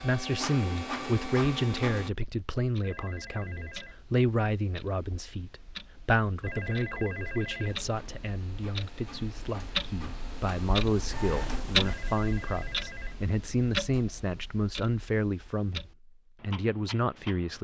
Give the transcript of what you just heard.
Master Simeon, with rage and terror depicted plainly upon his countenance, lay writhing at Robin's feet, bound with the very cord with which he had sought to end young Fitzooth's life. He, by marvellous skill, won a fine prize, and had seen the same snatched most unfairly from him, and yet was not furiously